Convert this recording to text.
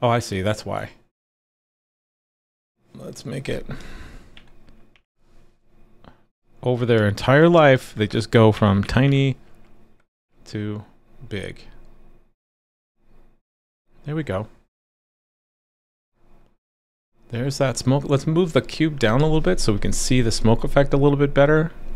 Oh, I see. That's why. Let's make it. Over their entire life, they just go from tiny to big. There we go. There's that smoke. Let's move the cube down a little bit so we can see the smoke effect a little bit better.